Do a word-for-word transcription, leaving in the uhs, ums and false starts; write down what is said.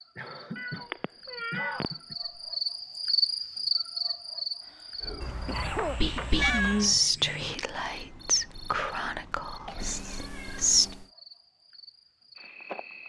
B B Streetlight Chronicles.